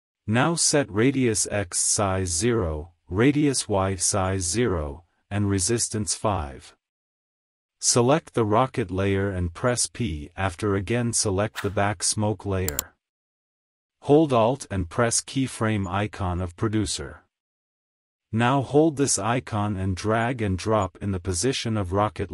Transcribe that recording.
Now set radius x size 0, radius y size 0, and resistance 5. Select the rocket layer and press P after again select the back smoke layer. Hold Alt and press keyframe icon of producer. Now hold this icon and drag and drop in the position of rocket